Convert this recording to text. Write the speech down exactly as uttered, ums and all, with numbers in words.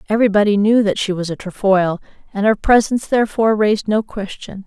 Everybody knew that she was a Trefoil, and her presence therefore raised no question.